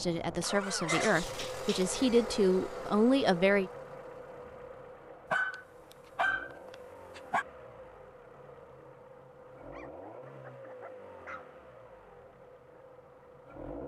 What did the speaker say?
at the surface of the Earth, which is heated to only a very